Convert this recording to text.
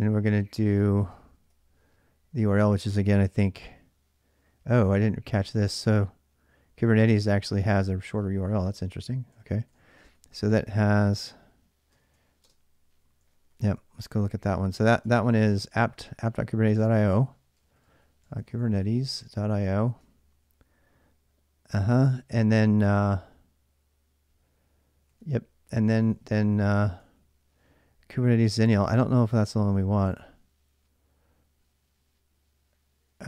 And we're going to do the URL, which is, again, I think, oh, I didn't catch this. So Kubernetes actually has a shorter URL. That's interesting. Okay. So that has, yep, let's go look at that one. So that one is app.kubernetes.io, kubernetes.io. And then, yep. And then Kubernetes Xenial. I don't know if that's the one we want.